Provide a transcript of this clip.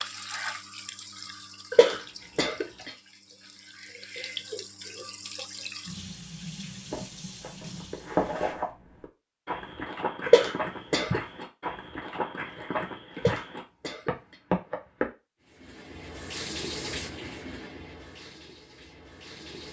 (no speech)